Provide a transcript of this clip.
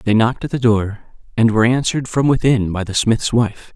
They knocked at the door, and were answered from within by the smith's wife.